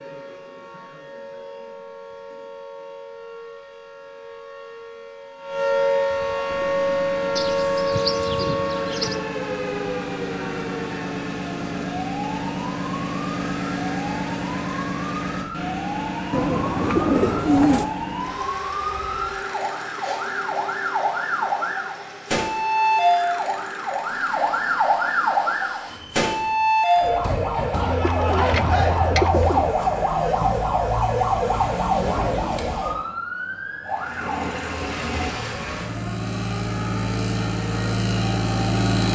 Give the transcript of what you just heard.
(no speech)